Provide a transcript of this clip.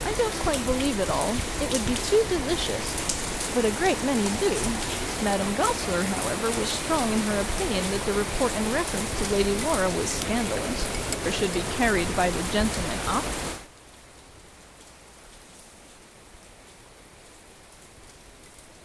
I don't quite believe it all. It would be too delicious, but a great many do. Madame Goesler, however, was strong in her opinion that the report in reference to Lady Laura was scandalous, or should be carried by the gentleman up.